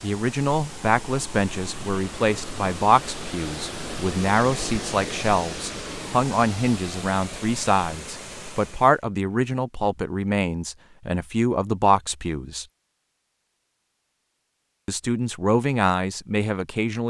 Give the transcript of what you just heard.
The original, backless benches were replaced by boxed pews, with narrow seats like shelves, hung on hinges around 3 sides, but part of the original pulpit remains, and a few of the box pews. The students' roving eyes may have occasionally